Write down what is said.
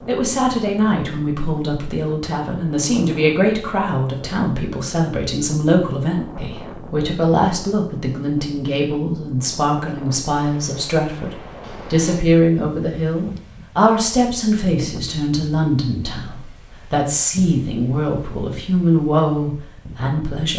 It was Saturday night when we pulled up at the old tavern, and there seemed to be a great crowd of town people celebrating some local event. We took a last look at the glinting gables and sparkling spires of Stratford, disappearing over the hill. Our steps and faces turned to London town, that seething whirlpool of human woe and pleasure.